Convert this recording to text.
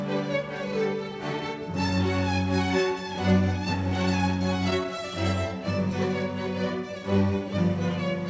(no speech)